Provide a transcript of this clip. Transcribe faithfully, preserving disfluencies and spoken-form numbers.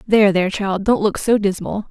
There, there, child, don't look so dismal.